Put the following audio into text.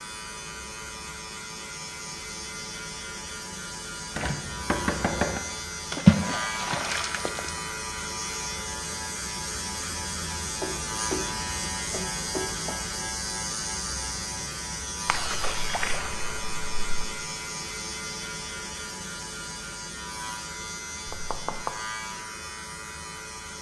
(no speech)